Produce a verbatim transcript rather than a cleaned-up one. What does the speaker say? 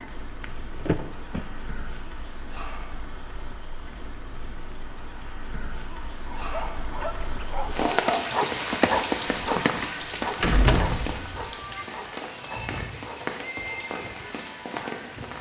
(no speech)